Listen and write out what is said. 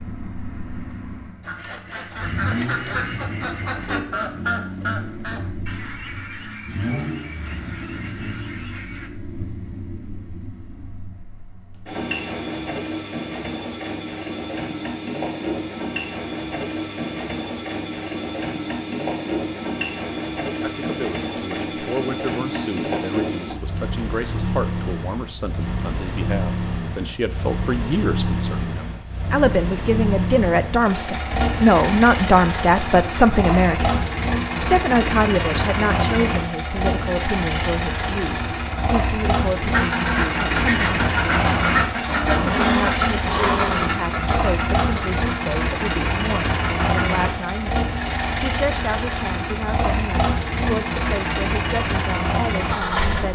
Applicability, to which poor Winterbourne's suit had been reduced, was touching Grace's heart to a warmer sentiment on his behalf than she had felt for years concerning him. Alabin was giving a dinner at Darmstadt. No, not Darmstadt, but something American. Stefan Arkadyevich had not chosen his political opinions or his views. His political opinions and views had come to him through science, just as he had not chosen to put on his hat and coat, but simply through clothes that would do him warm. For the last 9 months, he stretched out his hand without getting up towards the place where his dressing-gown always hung in his bedside.